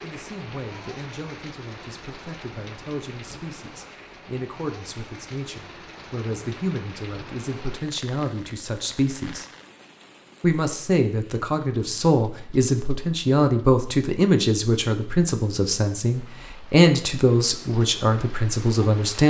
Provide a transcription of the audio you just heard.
In the same way, the angelic intellect is perfected by intelligent species in accordance with its nature, whereas the human intellect is in potentiality to such species. We must say that the cognitive soul is in potentiality both to the images which are the principles of sensing, and to those which are the principles of understanding.